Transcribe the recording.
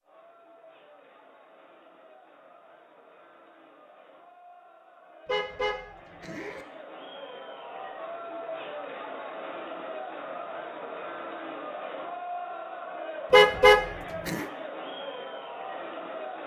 (no speech)